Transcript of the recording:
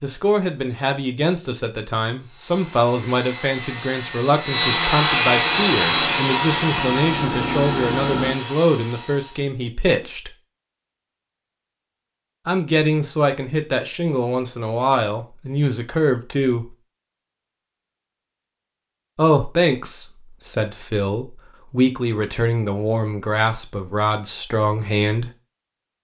The score had been heavy against us at the time. Some fellows might have fancied Grant's reluctance was prompted by fear, and his disinclination to shoulder another man's load in the first game he pitched. "I'm getting so I can hit that shingle once in a while, and use a curve too." "Oh, thanks," said Phil, weakly returning the warm grasp of Rod's strong hand.